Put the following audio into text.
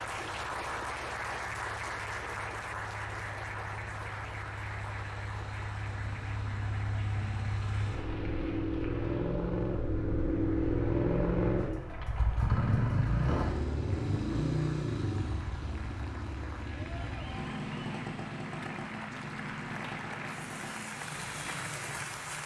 (no speech)